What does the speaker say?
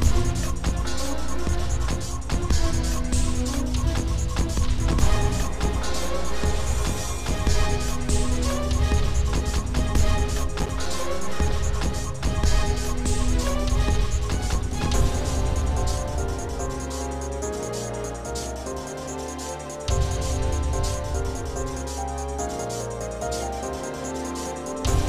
(no speech)